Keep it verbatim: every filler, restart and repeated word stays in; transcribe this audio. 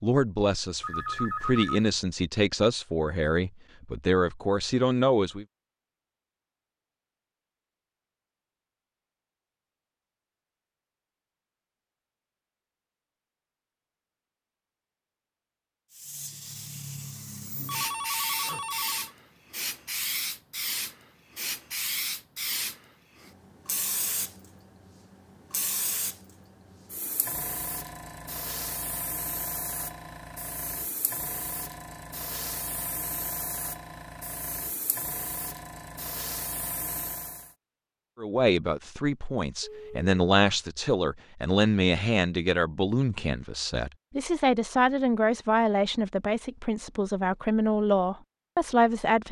Lord bless us for the two pretty innocents he takes us for, Harry. But there, of course, you don't know as we... away about three points, and then lash the tiller and lend me a hand to get our balloon canvas set. This is a decided and gross violation of the basic principles of our criminal law. Slovis adv